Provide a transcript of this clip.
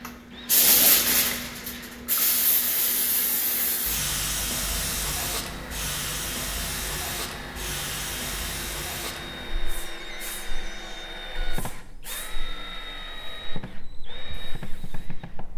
(no speech)